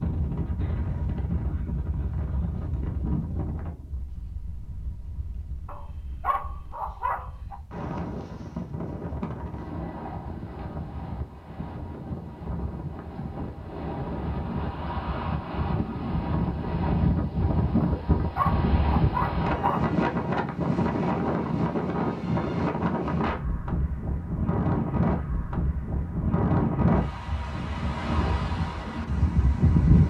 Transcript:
(no speech)